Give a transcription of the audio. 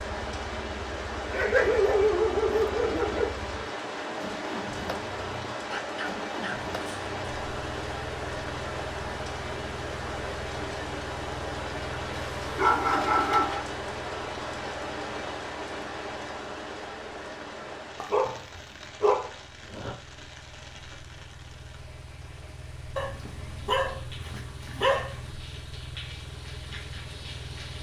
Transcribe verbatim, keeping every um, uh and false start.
(no speech)